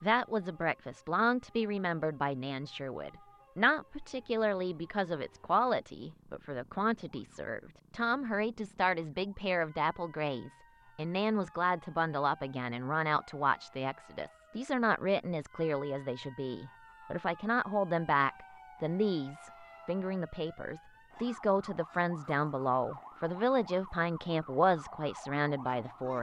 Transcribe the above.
That was a breakfast long to be remembered by Nan Sherwood. Not particularly because of its quality, but for the quantity served. Tom hurried to start his big pair of dappled grays, and Nan was glad to bundle up again and run out to watch the exodus. These are not written as clearly as they should be, but if I cannot hold them back, then these, fingering the papers, these go to the friends down below, for the village of Pine Camp was quite surrounded by the forest.